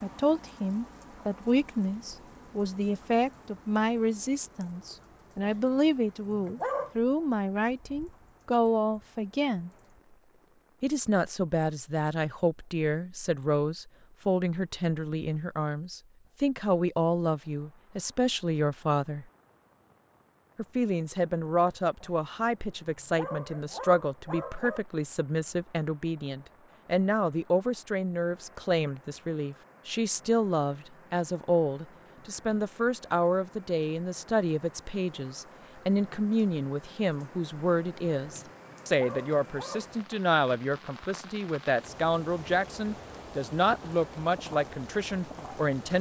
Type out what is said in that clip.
I told him that weakness was the effect of my resistance, and I believed it would, through my writing, go off again. "It is not so bad as that, I hope, dear," said Rose, folding her tenderly in her arms. "Think how we all love you, especially your father." Her feelings had been wrought up to a high pitch of excitement in the struggle to be perfectly submissive and obedient, and now the overstrained nerves claimed this relief. She still loved, as of old, to spend the first hour of the day in the study of its pages, and in communion with Him whose word it is. "Say that your persistent denial of your complicity with that scoundrel Jackson does not look much like contrition or intention